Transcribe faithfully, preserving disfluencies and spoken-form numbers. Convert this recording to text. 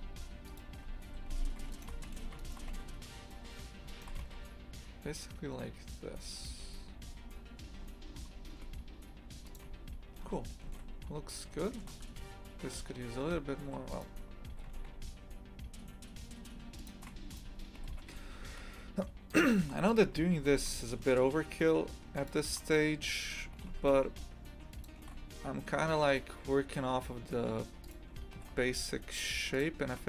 Basically like this. Cool. Looks good. This could use a little bit more, well. I know that doing this is a bit overkill at this stage, but I'm kind of like working off of the basic shape, and if